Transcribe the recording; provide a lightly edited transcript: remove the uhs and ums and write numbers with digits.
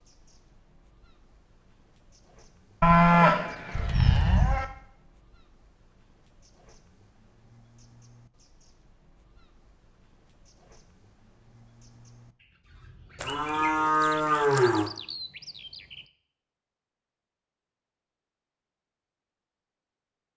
(no speech)